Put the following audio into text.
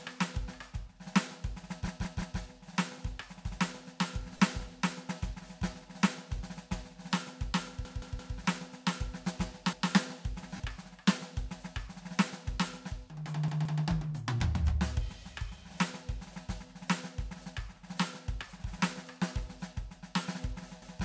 (no speech)